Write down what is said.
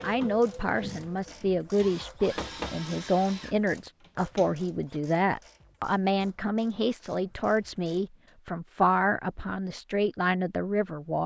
I knowed Parson must be a goodish bit in his own innards afore he would do that. A man coming hastily towards me from far upon the straight line of the river